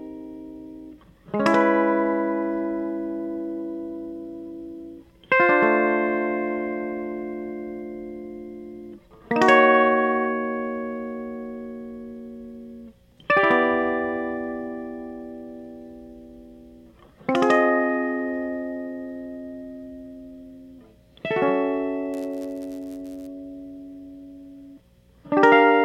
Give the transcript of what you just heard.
(no speech)